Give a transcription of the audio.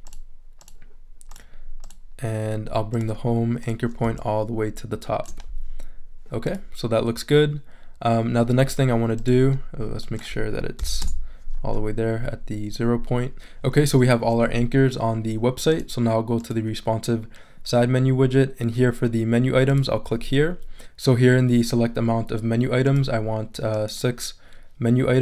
And I'll bring the home anchor point all the way to the top. Okay, so that looks good. Now the next thing I want to do, let's make sure that it's all the way there at the 0 point. Okay, so we have all our anchors on the website. So now I'll go to the responsive side menu widget, and here for the menu items, I'll click here. So here in the select amount of menu items, I want 6 menu items.